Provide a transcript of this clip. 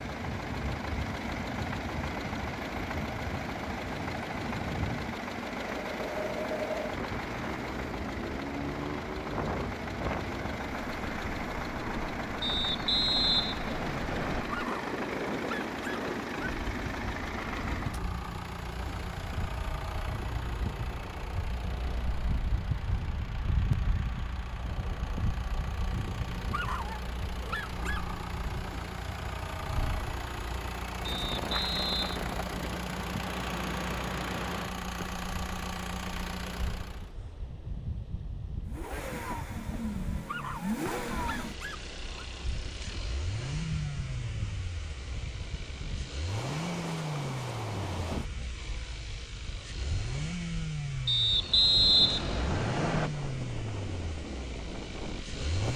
(no speech)